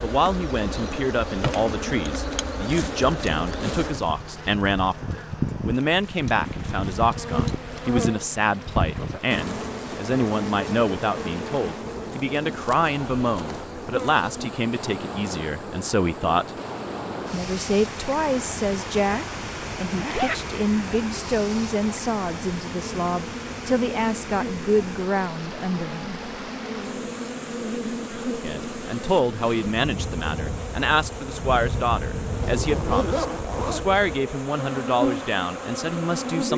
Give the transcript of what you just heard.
But while he went and peered up into all the trees, the youth jumped down and took his ox and ran off with it. When the man came back and found his ox gone, he was in a sad plight, and, as anyone might know without being told, he began to cry and bemoan. But at last he came to take it easier, and so he thought, "Never saved twice," says Jack, and he pitched in big stones and sods into the slob till the ass got good ground under him, and told how he had managed the matter, and asked for the squire's daughter, as he had promised. But the squire gave him $100 down, and said he must do something